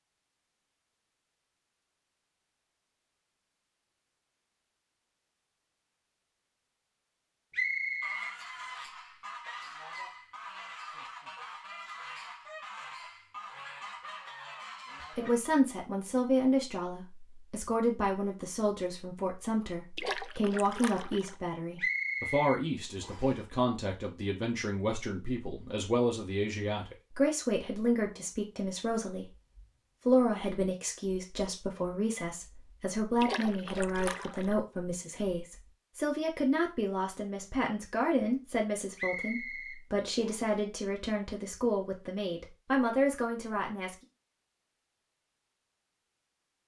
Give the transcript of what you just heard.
It was sunset when Sylvia and Estrella, escorted by one of the soldiers from Fort Sumter, came walking up East Battery. The Far East is the point of contact of the adventuring Western people, as well as of the Asiatic. Grace Waite had lingered to speak to Miss Rosalie. Flora had been excused just before recess, as her black Mamie had arrived with a note from Mrs. Hayes. Sylvia could not be lost in Miss Patten's garden, said Mrs. Fulton, but she decided to return to the school with the maid. My mother is going to write and ask